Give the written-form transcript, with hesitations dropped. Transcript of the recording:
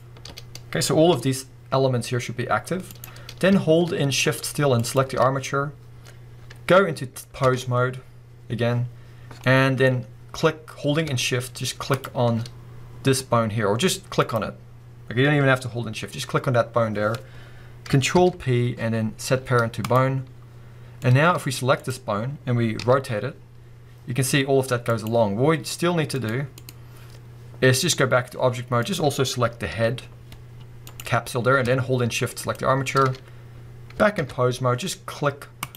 Okay, so all of these elements here should be active. Then hold in Shift still and select the armature. Go into pose mode again, and then click, holding in Shift, just click on this bone here, or just click on it. Like, you don't even have to hold in Shift, just click on that bone there. Control P and then set parent to bone. And now if we select this bone and we rotate it, you can see all of that goes along. What we still need to do is just go back to object mode, just also select the head capsule there, and then hold in Shift, select the armature. Back in pose mode, just click